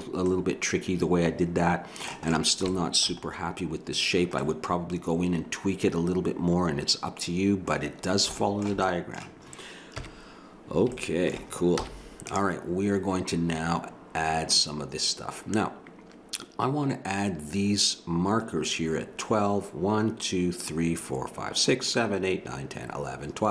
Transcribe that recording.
a little bit tricky the way I did that, and I'm still not super happy with this shape. I would probably go in and tweak it a little bit more, and it's up to you, but it does follow the diagram. Okay, cool. All right, we are going to now add some of this stuff. Now, I want to add these markers here at 12, 1, 2, 3, 4, 5, 6, 7, 8, 9, 10, 11, 12.